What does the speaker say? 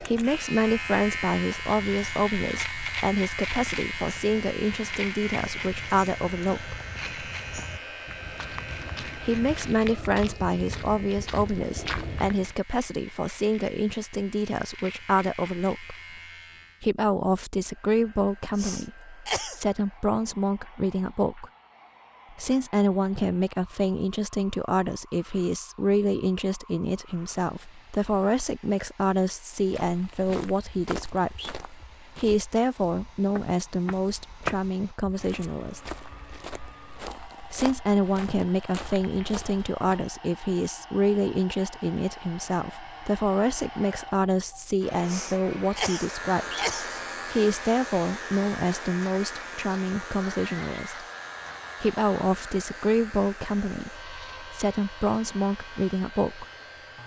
He makes many friends by his obvious openness and his capacity for seeing the interesting details which others overlook. He makes many friends by his obvious openness and his capacity for seeing the interesting details which others overlook. "Keep out of disagreeable company," said a bronze monk reading a book. "Since anyone can make a thing interesting to others if he is really interested in it himself, the thoracic makes others see and feel what he describes. He is therefore known as the most charming conversationalist." Since anyone can make a thing interesting to others if he is really interested in it himself, the thoracic makes others see and feel what he describes. He is therefore known as the most charming conversationalist. "Keep out of disagreeable company," said a bronze monk reading a book.